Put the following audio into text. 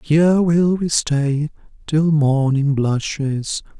Here will we stay till morning blushes